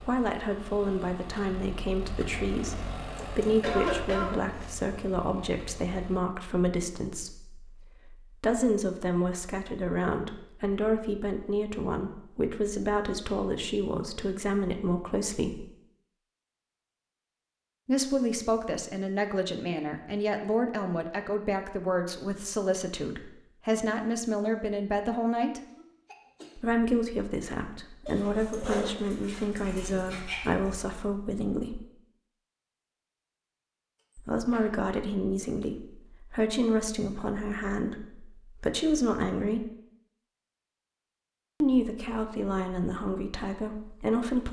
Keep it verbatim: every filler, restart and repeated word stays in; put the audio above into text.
Twilight had fallen by the time they came to the trees, beneath which were the black circular objects they had marked from a distance. Dozens of them were scattered around, and Dorothy bent near to one, which was about as tall as she was, to examine it more closely. Miss Woodley spoke this in a negligent manner, and yet Lord Elmwood echoed back the words with solicitude. "Has not Miss Milner been in bed the whole night?" "But I am guilty of this act, and whatever punishment you think I deserve, I will suffer willingly." Ozma regarded him musingly, her chin resting upon her hand, but she was not angry. She knew the cowardly lion and the hungry tiger, and often